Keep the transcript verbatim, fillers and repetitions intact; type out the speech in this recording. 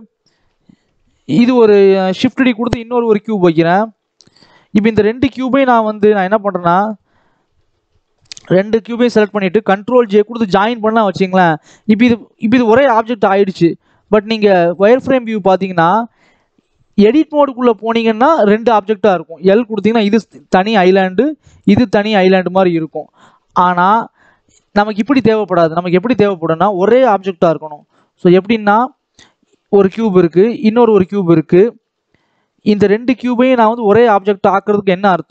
இது ஒரு shift D கொடுத்து இன்னொரு ஒரு கியூப் வைக்கிறேன். இப்போ இந்த ரெண்டு கியூபையும் நான் வந்து நான் என்ன பண்ணுறேன்னா ரெண்டு கியூபையும் செலக்ட் பண்ணிவிட்டு கண்ட்ரோல் ஜே கொடுத்து ஜாயின் பண்ணலாம் வச்சிங்களேன். இப்போ இது இப்போ இது ஒரே ஆப்ஜெக்ட் ஆகிடுச்சு. பட் நீங்கள் ஒயர் ஃப்ரேம் வியூ பார்த்தீங்கன்னா எடிட் மோடுக்குள்ளே போனீங்கன்னா ரெண்டு ஆப்ஜெக்டாக இருக்கும். எல் கொடுத்தீங்கன்னா இது தனி ஐலாண்டு, இது தனி ஐலாண்டு மாதிரி இருக்கும். ஆனால் நமக்கு இப்படி தேவைப்படாது. நமக்கு எப்படி தேவைப்படும்னா ஒரே ஆப்ஜெக்டாக இருக்கணும். ஸோ எப்படின்னா ஒரு கியூப் இருக்குது, இன்னொரு ஒரு கியூப் இருக்குது. இந்த ரெண்டு கியூபையும் நான் வந்து ஒரே ஆப்ஜெக்ட் ஆக்குறதுக்கு என்ன அர்த்தம்